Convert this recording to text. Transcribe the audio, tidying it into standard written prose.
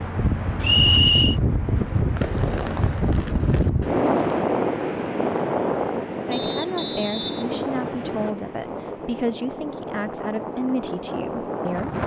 I cannot bear that you should not be told of it, because you think he acts out of enmity to you. Yes?